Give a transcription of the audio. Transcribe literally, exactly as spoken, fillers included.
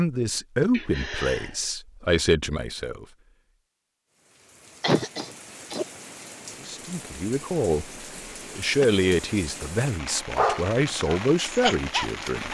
this open place, I said to myself. I distinctly recall. Surely it is the very spot where I saw those fairy children.